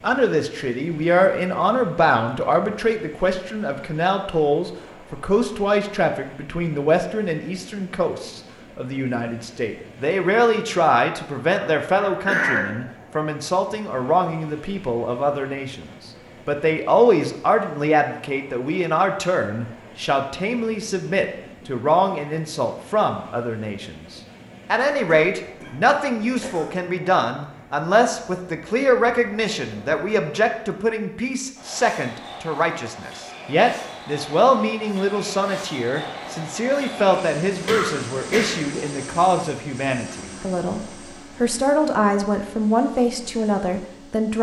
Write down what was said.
Under this treaty, we are in honor bound to arbitrate the question of canal tolls for coastwise traffic between the western and eastern coasts of the United States. They rarely try to prevent their fellow countrymen from insulting or wronging the people of other nations, but they always ardently advocate that we in our turn shall tamely submit to wrong and insult from other nations. At any rate, nothing useful can be done unless with the clear recognition that we object to putting peace second to righteousness. Yet, this well-meaning little sonneteer sincerely felt that his verses were issued in the cause of humanity. A little. Her startled eyes went from one face to another, then